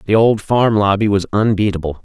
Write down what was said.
The old farm lobby was unbeatable.